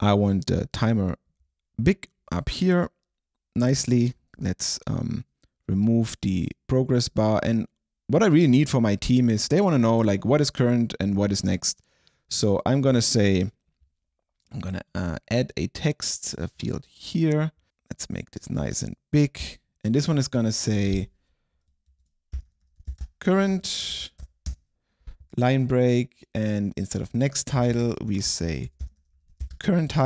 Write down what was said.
I want the timer big up here nicely. Let's remove the progress bar. And what I really need for my team is they want to know like what is current and what is next. So I'm going to say, I'm going to add a text field here. Let's make this nice and big. And this one is going to say current line break. And instead of next title, we say current title.